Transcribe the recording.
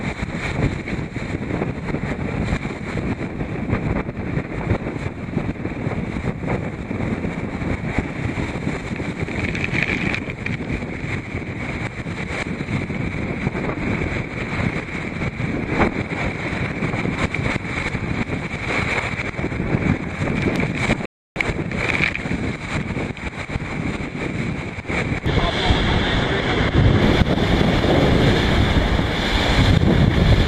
(no speech)